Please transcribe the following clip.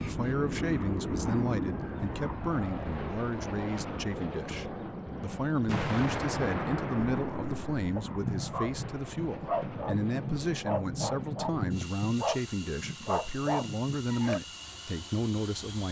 The fire of shavings was then lighted and kept burning in a large raised chafing dish. The fireman plunged his head into the middle of the flames with his face to the fuel, and in that position went several times round the chafing dish for a period longer than a minute. Take no notice of my